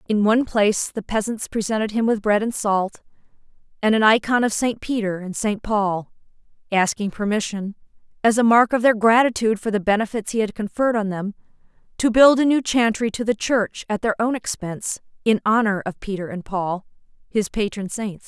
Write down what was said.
In one place the peasants presented him with bread and salt, and an icon of St. Peter and St. Paul, asking permission, as a mark of their gratitude for the benefits he had conferred on them, to build a new chantry to the church at their own expense in honor of Peter and Paul, his patron saints.